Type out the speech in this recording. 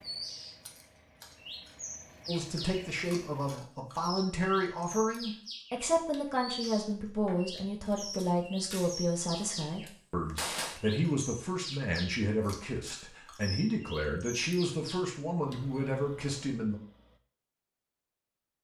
Was to take the shape of a voluntary offering? Except when the country has been proposed and you thought it politeness to appear satisfied. That he was the first man she had ever kissed, and he declared that she was the first woman who had ever kissed him in the